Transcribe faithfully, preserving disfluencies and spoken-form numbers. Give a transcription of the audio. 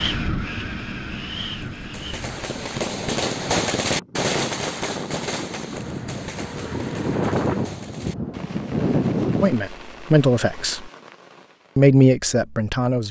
Appointment. Mental effects. Made me accept Brentano's